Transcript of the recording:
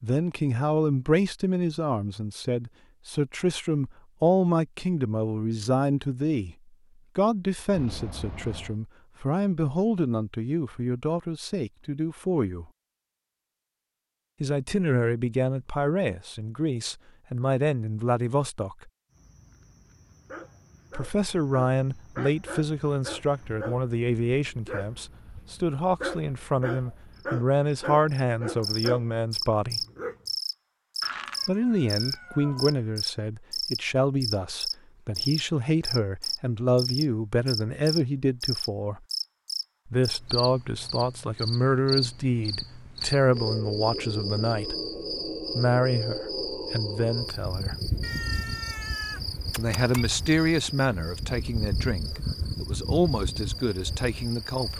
Then King Howell embraced him in his arms and said, "Sir Tristram, all my kingdom I will resign to thee." "God defend," said Sir Tristram, "for I am beholden unto you for your daughter's sake to do for you." His itinerary began at Piraeus in Greece and might end in Vladivostok. Professor Ryan, late physical instructor at one of the aviation camps, stood Hawksley in front of him and ran his hard hands over the young man's body. But in the end, Queen Guinevere said, "It shall be thus, that he shall hate her and love you better than ever he did tofore." This dogged his thoughts like a murderer's deed, terrible in the watches of the night. Marry her, and then tell her. They had a mysterious manner of taking their drink that was almost as good as taking the culprit.